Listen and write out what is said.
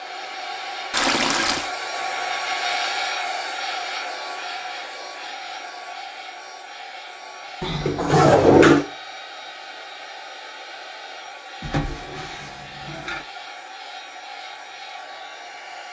(no speech)